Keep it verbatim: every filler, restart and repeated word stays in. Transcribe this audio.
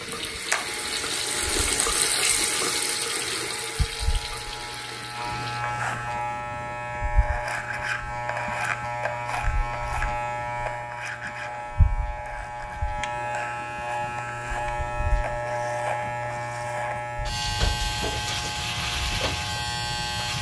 (no speech)